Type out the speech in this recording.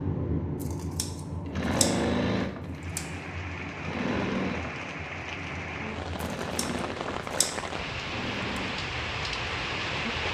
(no speech)